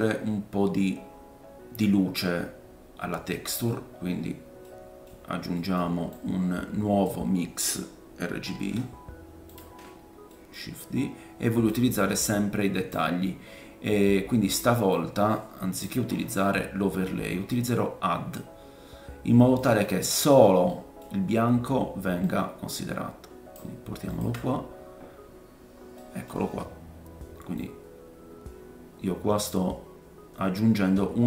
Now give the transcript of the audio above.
un po' di luce alla texture, quindi aggiungiamo un nuovo mix RGB, Shift D, e voglio utilizzare sempre i dettagli, e quindi stavolta anziché utilizzare l'overlay utilizzerò add, in modo tale che solo il bianco venga considerato. Quindi portiamolo qua, eccolo qua. Quindi io qua sto aggiungendo un